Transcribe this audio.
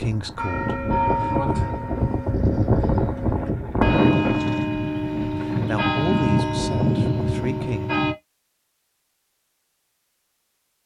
King's Court. What? Now all these were sent from the three kings.